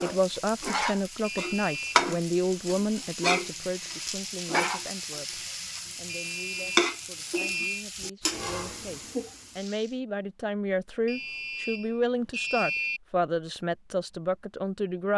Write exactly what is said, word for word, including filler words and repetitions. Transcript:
It was after ten o'clock at night when the old woman at last approached the twinkling lights of Antwerp, and they knew that, for the time being at least, they were safe. And maybe, by the time we are through, she'll be willing to start. Father De Smet tossed the bucket onto the grass.